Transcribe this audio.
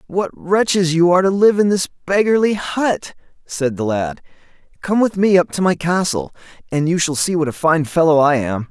"What wretches you are to live in this beggarly hut," said the lad. "Come with me up to my castle, and you shall see what a fine fellow I am."